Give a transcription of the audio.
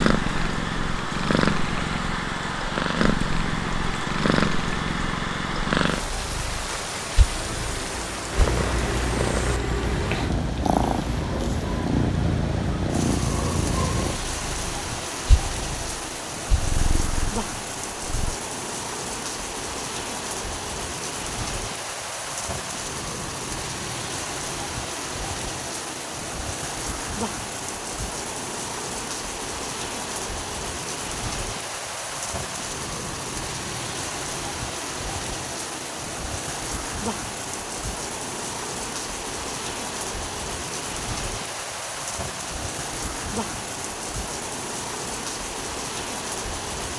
(no speech)